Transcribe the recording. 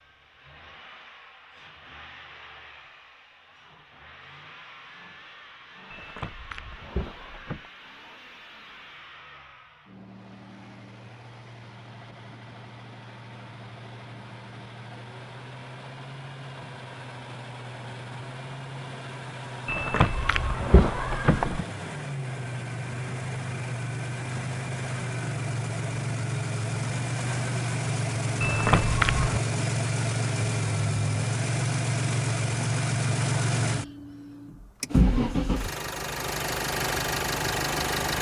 (no speech)